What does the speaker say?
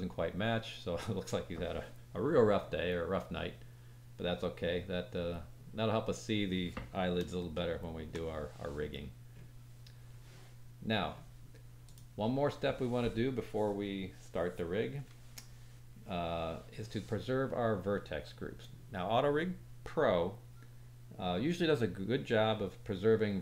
doesn't quite match, so it looks like he's had a real rough day or a rough night, but that's okay. That'll help us see the eyelids a little better when we do our rigging. Now, one more step we want to do before we start the rig is to preserve our vertex groups. Now, AutoRig Pro usually does a good job of preserving